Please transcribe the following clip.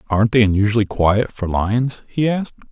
"Aren't they unusually quiet for lions?" he asked.